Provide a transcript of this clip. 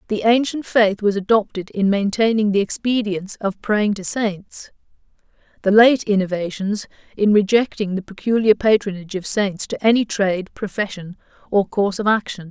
The ancient faith was adopted in maintaining the expedience of praying to saints. The late innovations in rejecting the peculiar patronage of saints to any trade, profession, or course of action